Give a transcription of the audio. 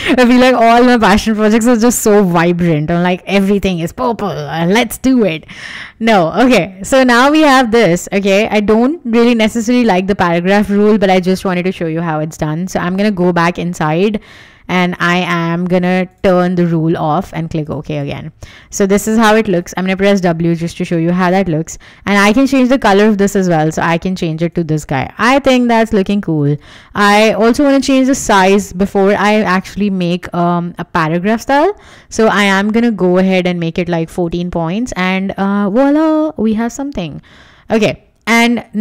I feel like all my passion projects are just so vibrant. I'm like, everything is purple. Let's do it. No. Okay. So now we have this. Okay. I don't really necessarily like the paragraph rule, but I just wanted to show you how it's done. So I'm going to go back inside and I am going to turn the rule off and click OK again. So this is how it looks. I'm going to press W just to show you how that looks. And I can change the color of this as well. So I can change it to this guy. I think that's looking cool. I also want to change the size before I actually make a paragraph style. So I am going to go ahead and make it like 14 points. And voila, we have something. Okay. And